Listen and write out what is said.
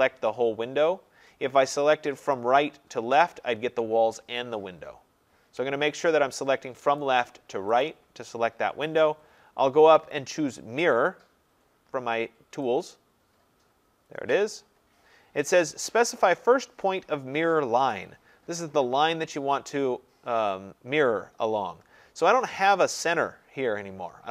select the whole window. If I selected from right to left, I'd get the walls and the window. So I'm going to make sure that I'm selecting from left to right to select that window. I'll go up and choose Mirror from my tools. There it is. It says specify first point of mirror line. This is the line that you want to mirror along. So I don't have a center here anymore.